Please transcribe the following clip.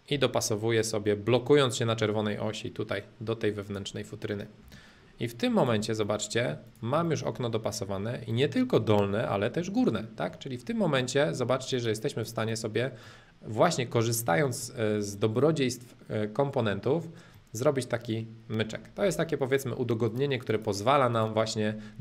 i dopasowuję sobie, blokując się na czerwonej osi tutaj do tej wewnętrznej futryny. I w tym momencie, zobaczcie, mam już okno dopasowane i nie tylko dolne, ale też górne, tak? Czyli w tym momencie zobaczcie, że jesteśmy w stanie sobie właśnie korzystając z dobrodziejstw komponentów zrobić taki myczek. To jest takie, powiedzmy, udogodnienie, które pozwala nam właśnie